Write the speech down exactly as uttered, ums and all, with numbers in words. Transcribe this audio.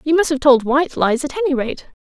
You must have told white lies at any rate.